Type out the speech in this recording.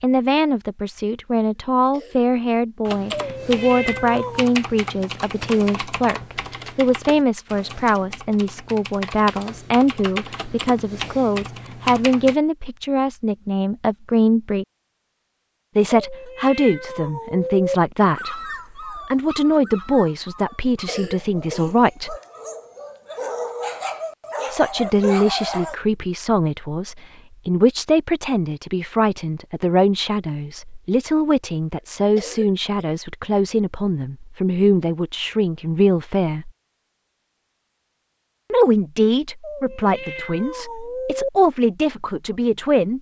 In the van of the pursuit ran a tall, fair-haired boy who wore the bright green breeches of a tailor's clerk, who was famous for his prowess in these schoolboy battles, and who, because of his clothes, had been given the picturesque nickname of Green Breeks. They said "How do" to them and things like that. And what annoyed the boys was that Peter seemed to think this all right. Such a deliciously creepy song it was, in which they pretended to be frightened at their own shadows, little witting that so soon shadows would close in upon them, from whom they would shrink in real fear. "No, indeed," replied the twins. "It's awfully difficult to be a twin.